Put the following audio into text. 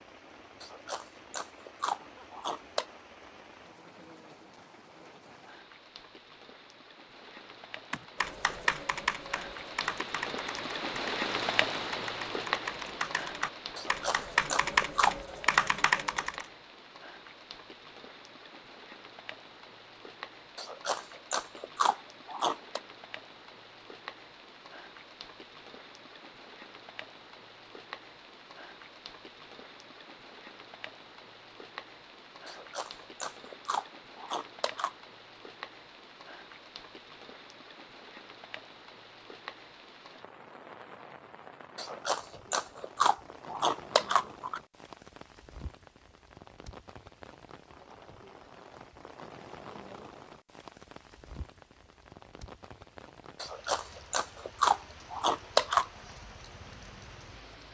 (no speech)